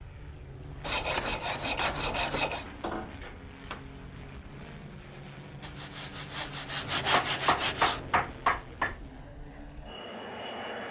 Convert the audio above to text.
(no speech)